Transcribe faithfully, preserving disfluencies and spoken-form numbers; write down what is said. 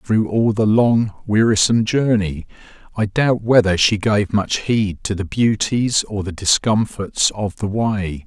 through all the long, wearisome journey, I doubt whether she gave much heed to the beauties or the discomforts of the way.